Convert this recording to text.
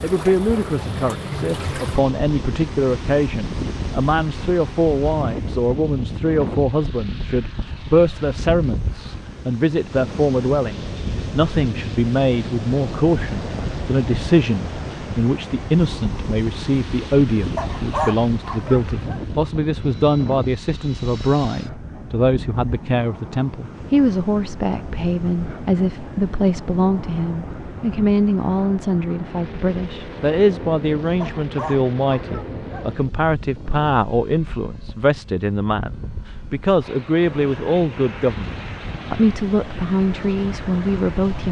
It would be a ludicrous occurrence if, upon any particular occasion, a man's 3 or 4 wives or a woman's 3 or 4 husbands should burst their cerements and visit their former dwelling. Nothing should be made with more caution than a decision in which the innocent may receive the odium which belongs to the guilty. Possibly this was done by the assistance of a bribe to those who had the care of the temple. He was a horseback pavan, as if the place belonged to him, and commanding all and sundry to fight the British. There is, by the arrangement of the Almighty, a comparative power or influence vested in the man, because, agreeably with all good government, help me to look behind trees when we were both young.